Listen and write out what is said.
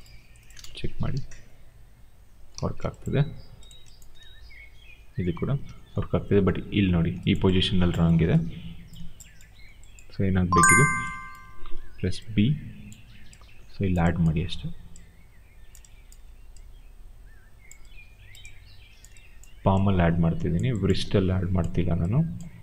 Check ಮಾಡಿ. Work ಆಗ್ತಿದೆ, ಇದು ಕೂಡ ವರ್ಕ್ ಆಗ್ತಿದೆ. ಬಟ್ ಇಲ್ಲಿ ನೋಡಿ ಈ ಪೊಸಿಷನಲ್ಲಿ ರಾಂಗ್ ಇದೆ. So ಏನಾಗಬೇಕಿದು plus B. ಸೊ ಇಲ್ಲಿ ಆ್ಯಡ್ ಮಾಡಿ ಅಷ್ಟೇ. ಪಾಮಲ್ಲಿ ಆ್ಯಡ್ ಮಾಡ್ತಿದ್ದೀನಿ, ವ್ರಿಸ್ಟಲ್ಲಿ ಆ್ಯಡ್ ಮಾಡ್ತಿಲ್ಲ ನಾನು.